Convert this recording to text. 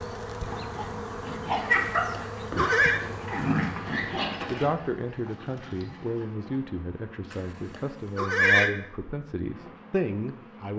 The doctor entered a country wherein Lesotho had exercised his customary marauding propensities. "Thing I